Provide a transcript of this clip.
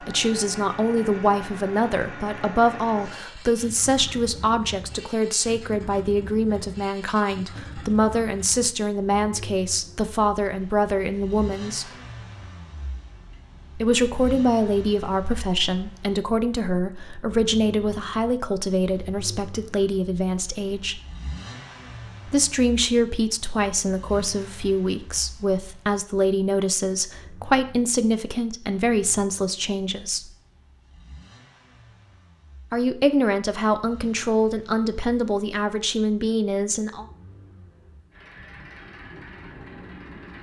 chooses not only the wife of another, but, above all, those incestuous objects declared sacred by the agreement of mankind, the mother and sister in the man's case, the father and brother in the woman's. It was recorded by a lady of our profession, and according to her, originated with a highly cultivated and respected lady of advanced age. This dream she repeats twice in the course of a few weeks, with, as the lady notices, quite insignificant and very senseless changes. Are you ignorant of how uncontrolled and undependable the average human being is in all?